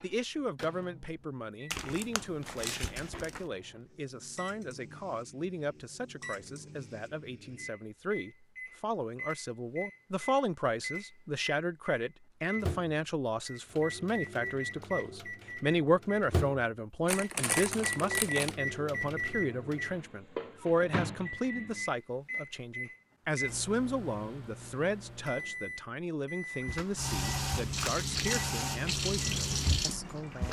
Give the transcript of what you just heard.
The issue of government paper money leading to inflation and speculation is assigned as a cause leading up to such a crisis as that of 1873, following our Civil War. The falling prices, the shattered credit, and the financial losses force many factories to close. Many workmen are thrown out of employment, and business must again enter upon a period of retrenchment, for it has completed the cycle of changing. As it swims along, the threads touch the tiny living things in the sea that starts piercing and poisoning.